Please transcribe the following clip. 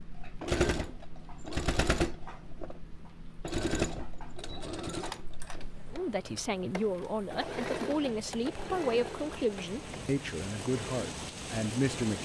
That he sang in your honor, and for falling asleep by way of conclusion. Nature and a good heart, and Mr. McKay.